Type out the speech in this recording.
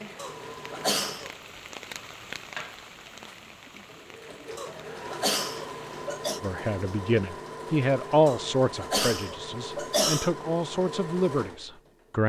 Or had a beginning. He had all sorts of prejudices and took all sorts of liberties.